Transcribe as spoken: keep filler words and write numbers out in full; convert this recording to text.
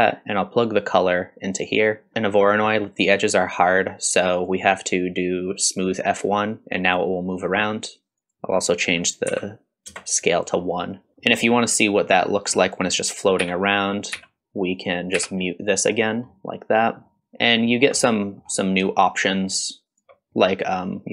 and I'll plug the color into here. In a Voronoi, the edges are hard, so we have to do smooth F one, and now it will move around. I'll also change the scale to one. And if you want to see what that looks like when it's just floating around, we can just mute this again, like that. And you get some, some new options, like um,